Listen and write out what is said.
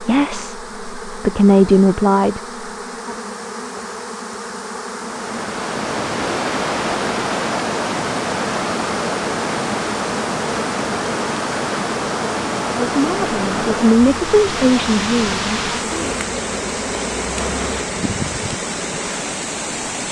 Yes, the Canadian replied. As marvelous as magnificent ocean views